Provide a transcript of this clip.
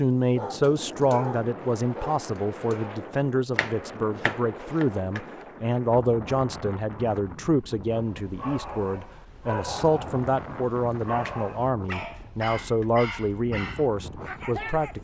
soon made so strong that it was impossible for the defenders of Vicksburg to break through them, and although Johnston had gathered troops again to the eastward, an assault from that quarter on the National Army, now so largely reinforced, was practically